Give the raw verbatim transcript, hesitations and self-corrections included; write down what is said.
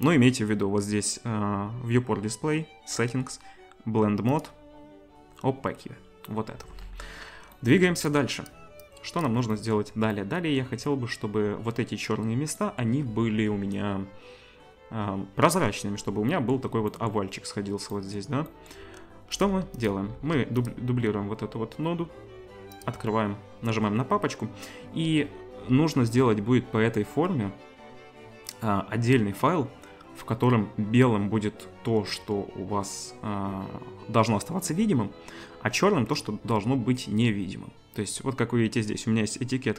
Но имейте в виду, вот здесь uh, Viewport Display, Settings, Blend Mode, Opaque. Вот это вот. Двигаемся дальше. Что нам нужно сделать далее? Далее я хотел бы, чтобы вот эти черные места, они были у меня uh, прозрачными, чтобы у меня был такой вот овальчик сходился вот здесь, да? Что мы делаем? Мы дублируем вот эту вот ноду, открываем, нажимаем на папочку, и нужно сделать будет по этой форме uh, отдельный файл, в котором белым будет то, что у вас э, должно оставаться видимым, а черным то, что должно быть невидимым. То есть вот как вы видите здесь, у меня есть этикетка